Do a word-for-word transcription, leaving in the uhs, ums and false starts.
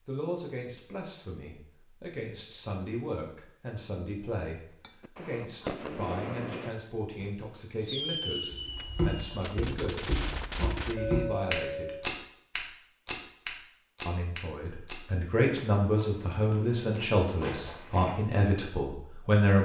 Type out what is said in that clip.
The laws against blasphemy, against Sunday work and Sunday play, against buying and transporting intoxicating liquors and smuggling goods are freely violated. Unemployed and great numbers of the homeless and shelterless are inevitable when there are